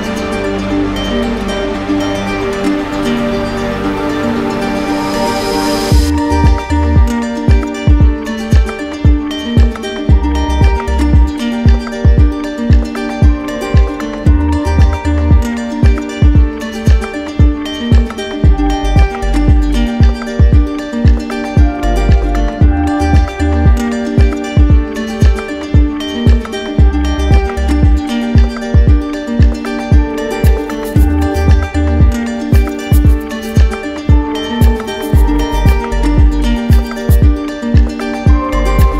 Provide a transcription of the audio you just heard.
(no speech)